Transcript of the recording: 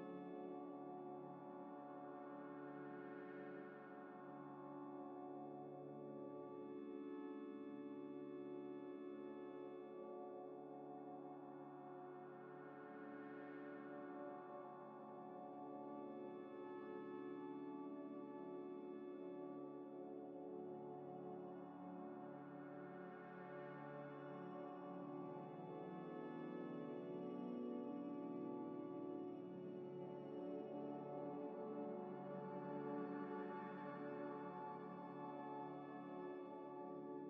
(no speech)